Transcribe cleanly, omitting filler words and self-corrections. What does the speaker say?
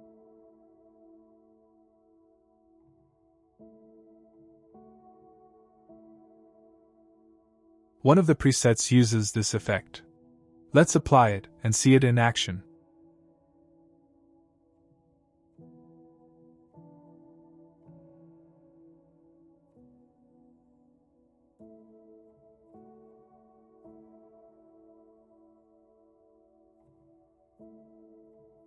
One of the presets uses this effect. Let's apply it and see it in action.